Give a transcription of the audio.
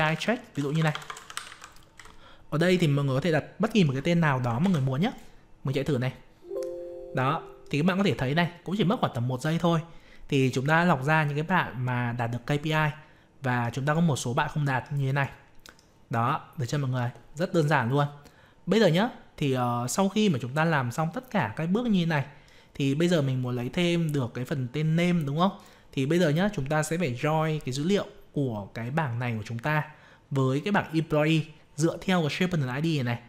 AI check, ví dụ như này. Ở đây thì mọi người có thể đặt bất kỳ một cái tên nào đó mọi người muốn nhé. Mình chạy thử này. Đó, thì các bạn có thể thấy này, cũng chỉ mất khoảng tầm 1 giây thôi. Thì chúng ta lọc ra những cái bạn mà đạt được KPI. Và chúng ta có một số bạn không đạt như thế này. Đó, được chưa mọi người? Rất đơn giản luôn. Bây giờ nhá, thì sau khi mà chúng ta làm xong tất cả các bước như thế này, thì bây giờ mình muốn lấy thêm được cái phần tên name đúng không? Thì bây giờ nhá, chúng ta sẽ phải join cái dữ liệu của cái bảng này của chúng ta với cái bảng employee dựa theo cái Shareholder ID này.